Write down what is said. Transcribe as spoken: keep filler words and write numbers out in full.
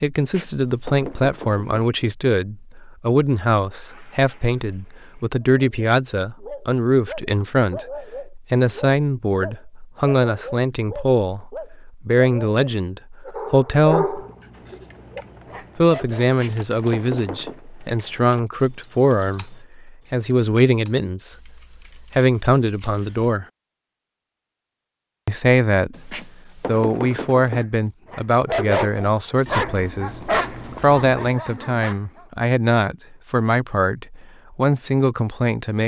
It consisted of the plank platform on which he stood, a wooden house, half-painted, with a dirty piazza, unroofed in front, and a signboard hung on a slanting pole, bearing the legend, Hotel. Philip examined his ugly visage and strong crooked forearm as he was waiting admittance, having pounded upon the door. I say that, though we four had been about together in all sorts of places, for all that length of time I had not, for my part, one single complaint to make